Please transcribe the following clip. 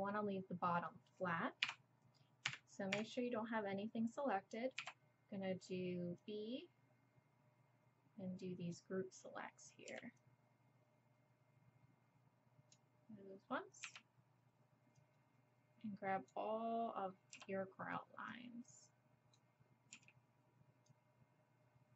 I want to leave the bottom flat. So make sure you don't have anything selected. I'm going to do B and do these group selects here. Those ones. And grab all of your grout lines.